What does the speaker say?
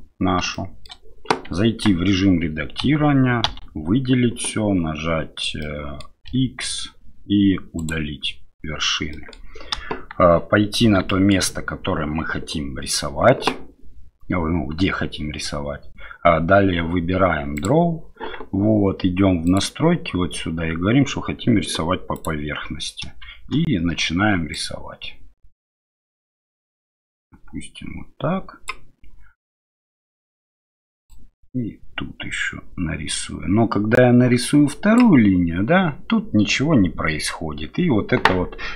нашу, зайти в режим редактирования, выделить все, нажать X и удалить вершины. Пойти на то место, которое мы хотим рисовать, где хотим рисовать. Далее выбираем Draw. Вот, идем в настройки вот сюда и говорим, что хотим рисовать по поверхности. И начинаем рисовать. Допустим, вот так. И тут еще нарисую. Но когда я нарисую вторую линию, да, тут ничего не происходит. И вот это вот